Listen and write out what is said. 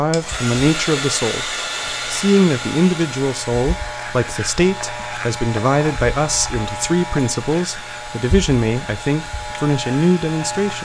from the nature of the soul, seeing that the individual soul, like the state, has been divided by us into 3 principles. The division may, I think, furnish a new demonstration.